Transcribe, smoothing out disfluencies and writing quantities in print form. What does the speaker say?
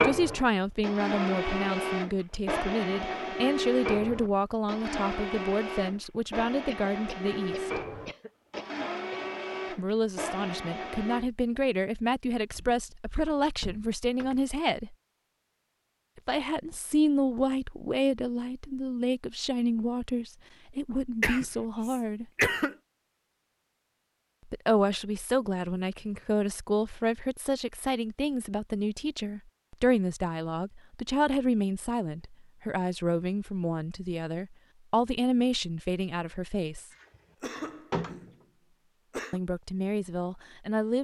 Josie's triumph being rather more pronounced than good taste permitted, Anne Shirley dared her to walk along the top of the board fence which bounded the garden to the east. Marilla's astonishment could not have been greater if Matthew had expressed a predilection for standing on his head. "If I hadn't seen the white way of delight in the lake of shining waters, it wouldn't be so hard. But oh, I shall be so glad when I can go to school, for I've heard such exciting things about the new teacher." During this dialogue, the child had remained silent, her eyes roving from one to the other, all the animation fading out of her face. Bolingbroke to Marysville, and I lived